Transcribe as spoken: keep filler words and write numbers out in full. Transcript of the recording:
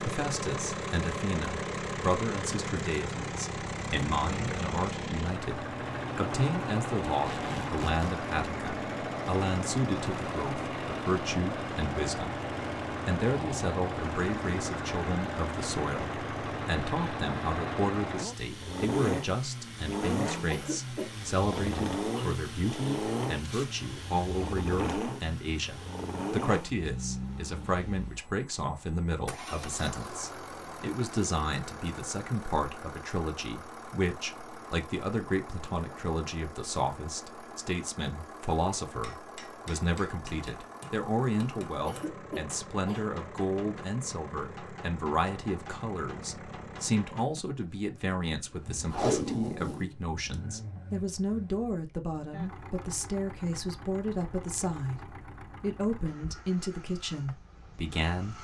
Hephaestus and Athena, brother and sister deities, in mind and art united, obtain as their lot the land of Attica, a land suited to the growth of virtue and wisdom. And there they settle a brave race of children of the soil, and taught them how to order the state. They were a just and famous race, celebrated for their beauty and virtue all over Europe and Asia. The Critias is a fragment which breaks off in the middle of a sentence. It was designed to be the second part of a trilogy, which, like the other great Platonic trilogy of the sophist, statesman, philosopher, was never completed. Their oriental wealth and splendor of gold and silver and variety of colors seemed also to be at variance with the simplicity of Greek notions. There was no door at the bottom, but the staircase was boarded up at the side. It opened into the kitchen. Began